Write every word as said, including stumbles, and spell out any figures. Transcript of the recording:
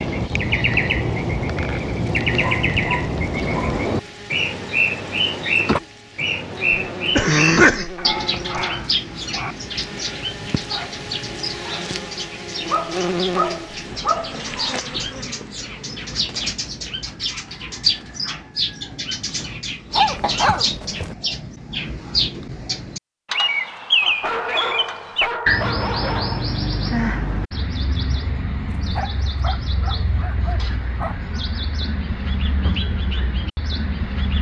(no speech)